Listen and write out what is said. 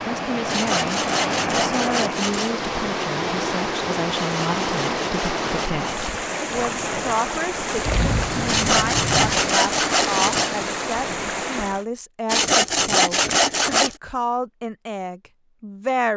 Estimate 1. The sorrow of the mule's departure was such as I shall not attempt to depict. Was proper assistance to the night that left off at 7. Alice egg was told to be called an egg. Very